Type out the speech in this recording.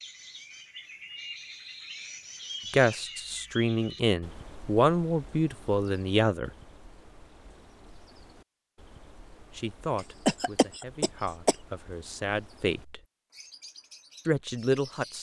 Guests streaming in, one more beautiful than the other. She thought with a heavy heart of her sad fate. Wretched little huts